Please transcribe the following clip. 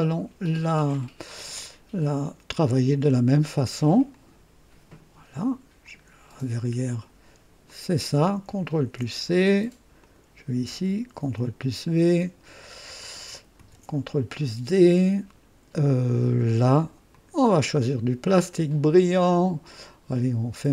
allons la travailler de la même façon. Voilà, la verrière, c'est ça, CTRL plus C, je vais ici, CTRL plus V, CTRL plus D, là, on va choisir du plastique brillant, allez, on fait